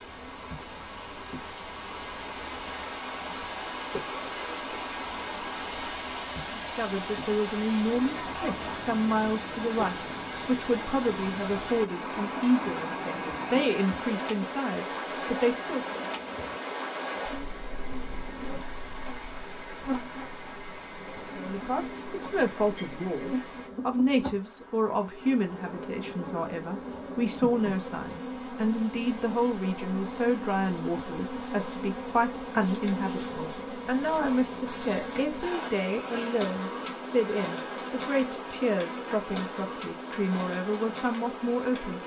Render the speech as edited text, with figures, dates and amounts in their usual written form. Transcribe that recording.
Discovered that there was an enormous cliff some miles to the right, which would probably have afforded an easier ascent. They increase in size, but they still It's no fault of yours. Of natives or of human habitations, however, we saw no sign, and indeed the whole region was so dry and waterless as to be quite uninhabitable. And now I must sit here every day alone, said Em, the great tears dropping softly. The tree, moreover, was somewhat more open,